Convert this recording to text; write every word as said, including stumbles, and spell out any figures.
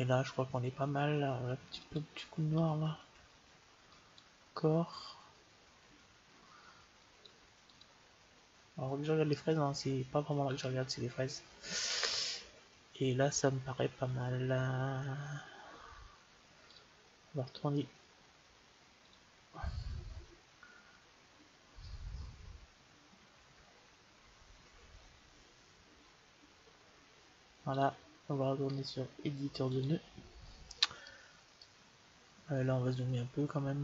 Et là, je crois qu'on est pas mal. Là, on a un petit peu du coup de noir là. D'accord. Alors, je regarde les fraises, hein, c'est pas vraiment là que je regarde, c'est les fraises. Et là, ça me paraît pas mal. On va retourner. Voilà, on va retourner sur éditeur de nœuds. Euh, là, on va zoomer un peu quand même.